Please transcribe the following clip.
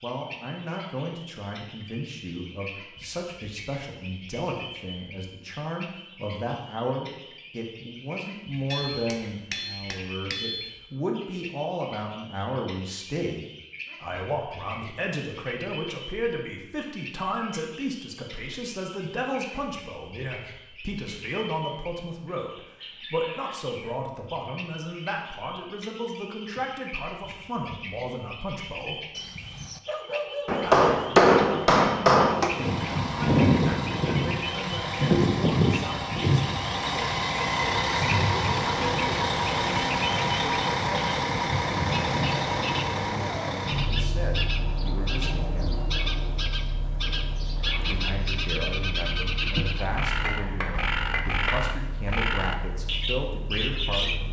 Well, I'm not going to try to convince you of such a special and delicate thing as the charm of that hour. It wasn't more than an hour. It wouldn't be all about an hour we stayed. I walked round the edge of the crater, which appeared to be 50 times at least as capacious as the Devil's Punch Bowl near Petersfield on the Portsmouth Road, but not so broad at the bottom, as in that part it resembles the contracted part of a funnel more than a punch bowl. I think it accidentally turned the heads toward the southeast. Instead, we were listening carefully. Behind the chair, I remember, a vast oval room with clustered camel brackets filled the greater part of